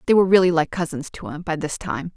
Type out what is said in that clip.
They were really like cousins to him by this time.